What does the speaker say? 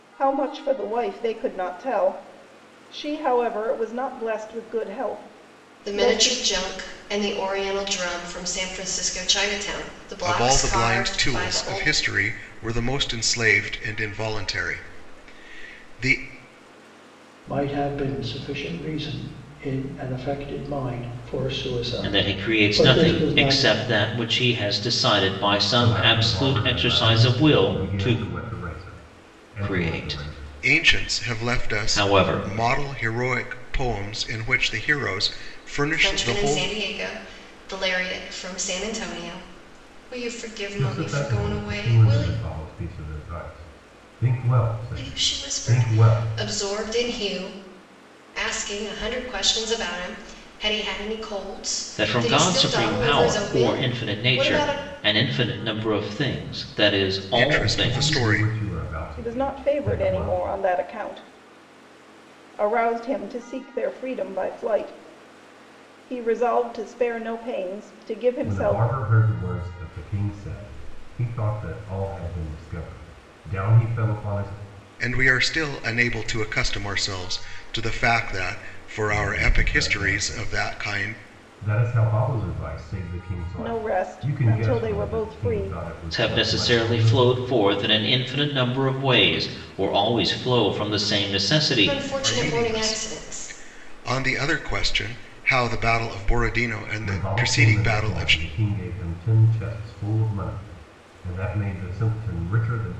How much for the wife they could not tell. She, however, was not blessed with good health. The miniature junk and the oriental drum from San Francisco Chinatown. Of all the blind tools of history were the most enslaved and involuntary. Might have been sufficient reason in an affected mind for suicide. And that he creates nothing except that which he has decided by some absolute exercise of will to create. Ancients have left us, however, model heroic poems in which the heroes furnish the whole... San Diego, the Lariat from San Antonio. Will you forgive Mommy for going away, Willie? Think well. She whispered. Think well. Absorbed in Hugh, asking 100 questions about him. Had he had any colds? That from God's supreme power, or infinite nature, an infinite number of things, that is, all things. The story. He was not favored anymore on that account. Aroused him to seek their freedom by flight. He resolved to spare no pains, to give himself... When the barber heard the words that the king said, he thought that all had been discovered. Down he fell upon his... And we are still unable to accustom ourselves to the fact that, for our epic histories of that kind... That is how Pablo's advice saved the king's life. No rest until they were both free. Have necessarily flowed forth in an infinite number of ways, or always flow from the same necessity. Unfortunate boarding accidents. On the other question, how the Battle of Borodino and the preceding Battle of... The king gave them 10 chests full of money, and that made the simpleton richer than...